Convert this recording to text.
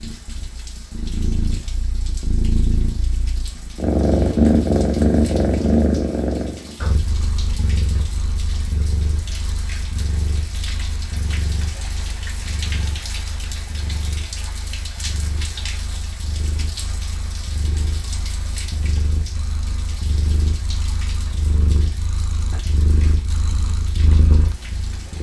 (no speech)